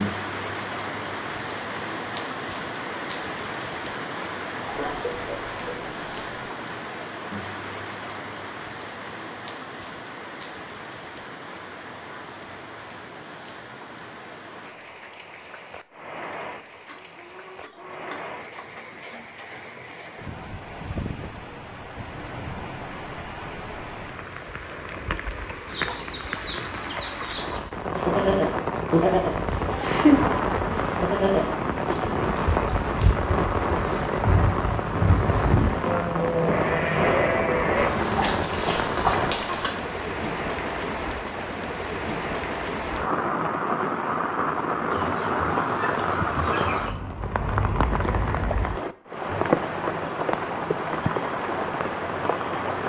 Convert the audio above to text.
(no speech)